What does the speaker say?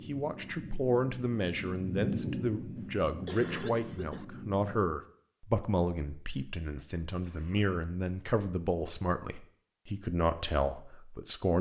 He watched her pour into the measure and thence into the jug rich white milk, not her. Buck Mulligan peeped an instant under the mirror and then covered the bowl smartly. He could not tell, but scorned